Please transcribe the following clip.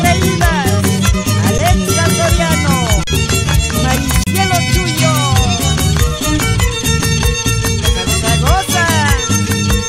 (no speech)